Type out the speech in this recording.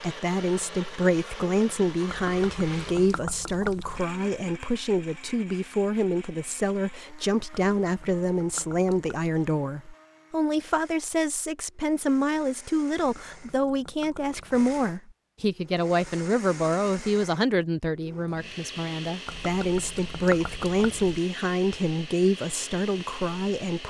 At that instant, Braith, glancing behind him, gave a startled cry and, pushing the two before him into the cellar, jumped down after them and slammed the iron door. "Only Father says 6 pence a mile is too little, though we can't ask for more." "He could get a wife in Riverboro if he was 130, remarked Miss Miranda. That instant, Braith, glancing behind him, gave a startled cry and